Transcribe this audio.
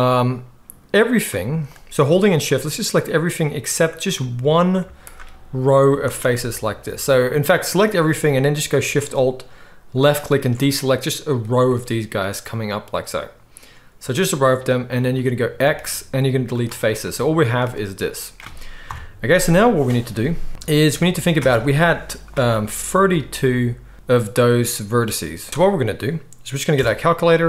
everything. So holding and shift, let's just select everything except just one row of faces like this. So in fact, select everything and then just go Shift Alt, left click and deselect just a row of these guys coming up like so. So just a row of them, and then you're gonna go X and you're gonna delete faces. So all we have is this. Okay, so now what we need to do is we need to think about it. We had 32 of those vertices. So what we're gonna do is we're just gonna get our calculator